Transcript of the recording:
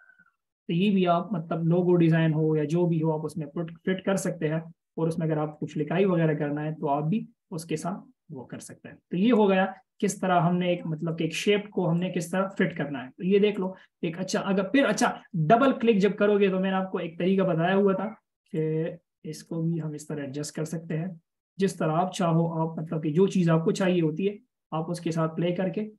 ये भी आप मतलब लोगो डिज़ाइन हो या जो भी हो आप उसमें फिट कर सकते हैं, और उसमें अगर आप कुछ लिखाई वगैरह करना है तो आप भी उसके साथ वो कर सकते हैं। तो ये हो गया किस तरह हमने एक मतलब कि एक शेप को हमने किस तरह फिट करना है। तो ये देख लो एक अच्छा, अगर फिर अच्छा डबल क्लिक जब करोगे तो मैंने आपको एक तरीका बताया हुआ था कि इसको भी हम इस तरह एडजस्ट कर सकते हैं, जिस तरह आप चाहो। आप मतलब कि जो चीज़ आपको चाहिए होती है आप उसके साथ प्ले करके